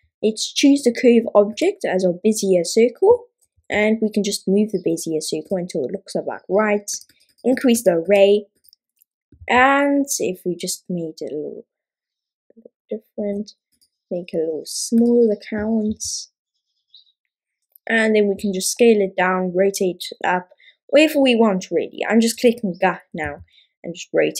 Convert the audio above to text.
Let's choose the curve object as our Bezier circle, and we can just move the Bezier circle until it looks about right. Increase the array, and if we just made it a little different, make it a little smaller, the counts, and then we can just scale it down, rotate it up, wherever we want really. I'm just clicking G now and just rotate